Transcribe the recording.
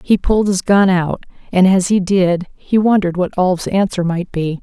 He pulled his gun out, and as he did, he wondered what Ulf's answer might be.